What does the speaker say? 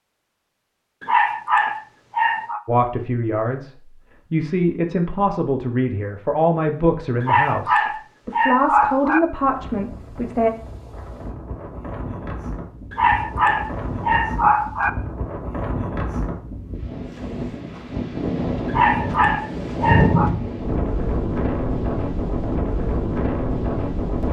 Walked a few yards. You see, it's impossible to read here, for all my books are in the house. The flask holding the parchment, which they...